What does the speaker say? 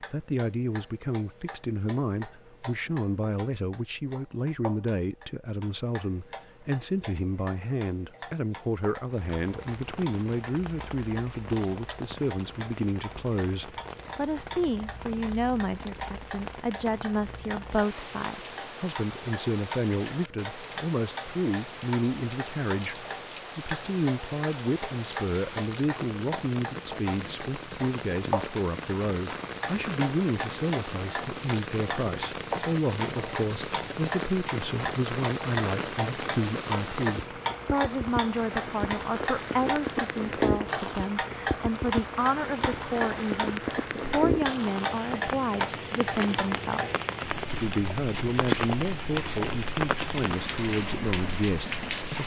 That the idea was becoming fixed in her mind was shown by a letter which she wrote later in the day to Adam Sultan, and sent to him by hand. Adam caught her other hand, and between them they drew her through the outer door which the servants were beginning to close. Let us see, for you know, my dear Captain, a judge must hear both sides. Husband and Sir Nathaniel lifted, almost through, Mooney into the carriage. The postilion plied whip and spur, and the vehicle, rocking with its speed, swept through the gate and tore up the road. I should be willing to sell the place at any fair price, so long, of course, as the purchaser was one I liked and whom I could. Lodge of Mountjoy the Cardinal are forever seeking quarrels with them, and for the honor of the corps even, poor young men are obliged to defend themselves. It would be hard to imagine more thoughtful and tender kindness towards an old guest. The